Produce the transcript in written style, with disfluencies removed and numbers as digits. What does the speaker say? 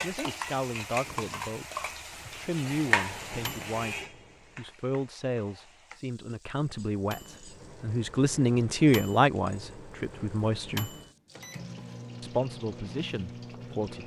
This is Scowling Darkhaven boat, a trim new one painted white, whose furled sails seemed unaccountably wet, and whose glistening interior likewise dripped with moisture. Responsible position, 40